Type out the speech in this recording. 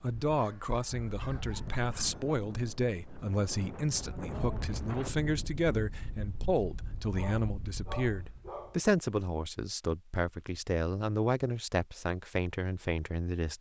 A dog crossing the hunter's path spoiled his day, unless he instantly hooked his little fingers together and pulled till the animal disappeared. The sensible horses stood perfectly still, and the waggoner's steps sank fainter and fainter in the distance.